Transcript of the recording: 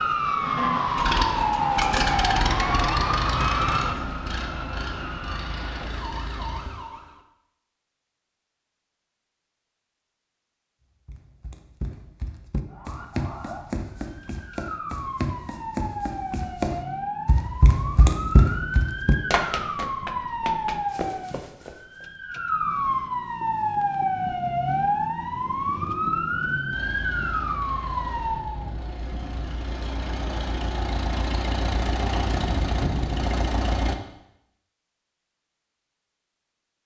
(no speech)